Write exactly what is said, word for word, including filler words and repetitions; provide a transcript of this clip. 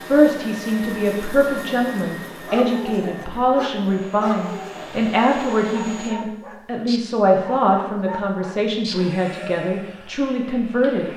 First, he seemed to be a perfect gentleman, educated, polished, and refined, and afterward he became, at least so I thought from the conversations we had together, truly converted.